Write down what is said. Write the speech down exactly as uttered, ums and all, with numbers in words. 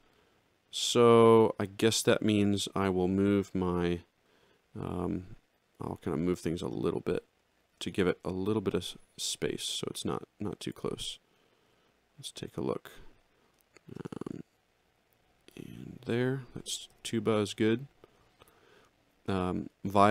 So I guess that means I will move my, um, I'll kind of move things a little bit to give it a little bit of space so it's not, not too close. Let's take a look. Um, and there, that's tuba is good. Um,